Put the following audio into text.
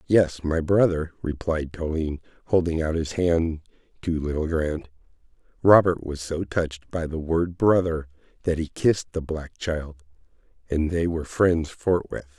"Yes, my brother," replied Toline, holding out his hand to Little Grand. Robert was so touched by the word brother that he kissed the black child, and they were friends forthwith.